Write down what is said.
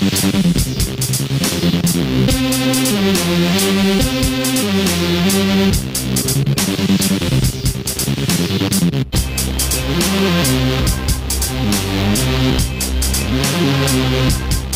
(no speech)